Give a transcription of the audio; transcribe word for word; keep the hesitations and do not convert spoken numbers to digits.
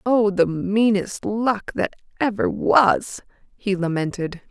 "Oh, the meanest luck that ever was," he lamented,